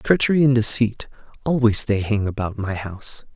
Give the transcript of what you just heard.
Treachery and deceit, always they hang about my house.